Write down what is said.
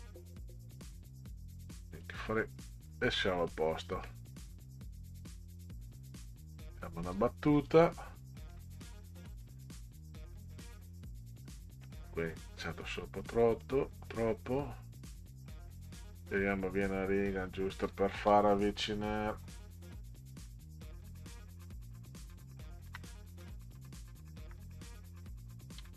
Che fare e siamo a posto. Facciamo una battuta. Qui è iniziato sopra troppo. Tiriamo via una riga giusto per far avvicinare.